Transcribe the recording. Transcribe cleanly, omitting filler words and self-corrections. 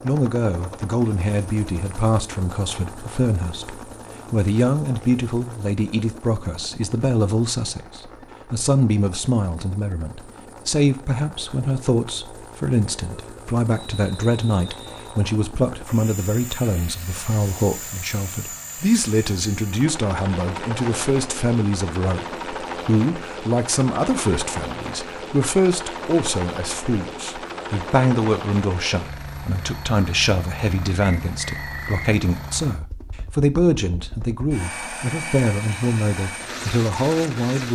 Long ago, the golden-haired beauty had passed from Cosford to Fernhurst, where the young and beautiful Lady Edith Brockhurst is the belle of all Sussex, a sunbeam of smiles and merriment, save perhaps when her thoughts, for an instant, fly back to that dread night when she was plucked from under the very talons of the foul hawk in Shalford. These letters introduced our humbug into the first families of Rome, who, like some other first families, were first also as fools. He banged the workroom door shut, and I took time to shove a heavy divan against it, blockading it so. For they burgeoned and they grew, ever fairer and more noble, until the whole wide